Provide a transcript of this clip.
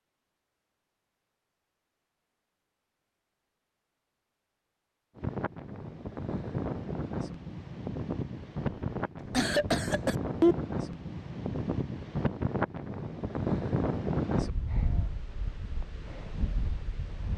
(no speech)